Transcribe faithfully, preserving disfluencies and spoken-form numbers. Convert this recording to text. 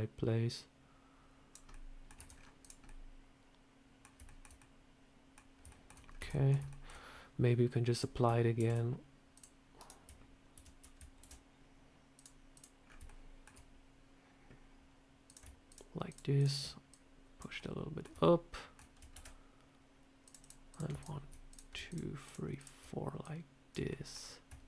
place. Okay, maybe you can just apply it again. Like this, push it a little bit up, and one, two, three, four, like this.